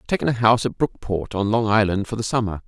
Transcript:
taken a house at Brookport on Long Island for the summer.